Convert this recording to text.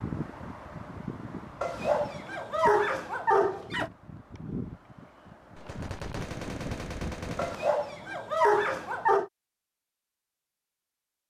(no speech)